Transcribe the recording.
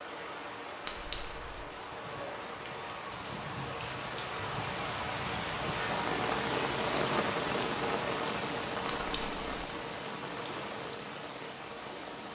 (no speech)